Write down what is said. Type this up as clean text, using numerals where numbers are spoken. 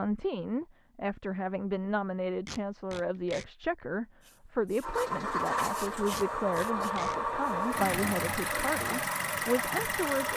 Fontaine, after having been nominated Chancellor of the Exchequer for the appointment to that office was declared in the House of Commons by the head of his party, was afterwards